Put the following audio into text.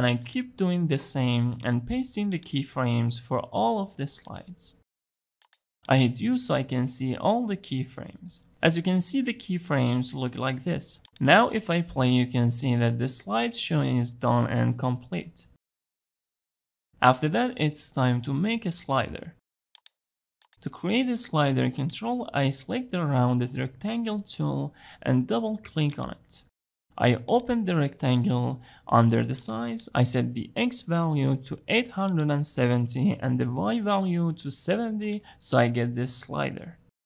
And I keep doing the same and pasting the keyframes for all of the slides. I hit U so I can see all the keyframes. As you can see, the keyframes look like this. Now if I play, you can see that the slideshow is done and complete. After that, it's time to make a slider. To create a slider, I select the rounded rectangle tool and double click on it. I open the rectangle. Under the size, I set the X value to 870 and the Y value to 70 so I get this slider.